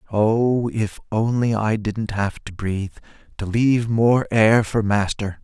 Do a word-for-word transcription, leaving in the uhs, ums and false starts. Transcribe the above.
Oh, if only I didn't have to breathe, to leave more air for Master.